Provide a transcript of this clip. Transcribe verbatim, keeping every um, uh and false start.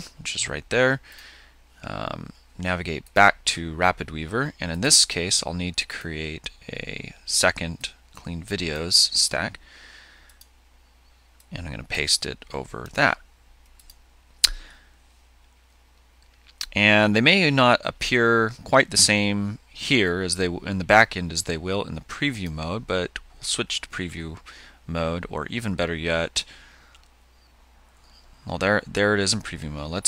which is right there. Um, navigate back to RapidWeaver, and in this case I'll need to create a second clean videos stack, and I'm going to paste it over that. And they may not appear quite the same here as they in the back end as they will in the preview mode, but we'll switch to preview mode, or even better yet, well there there it is in preview mode. Let's